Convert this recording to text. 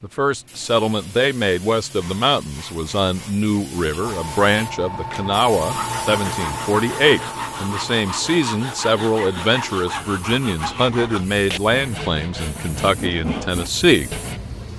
The first settlement they made west of the mountains was on New River, a branch of the Kanawha, 1748. In the same season, several adventurous Virginians hunted and made land claims in Kentucky and Tennessee.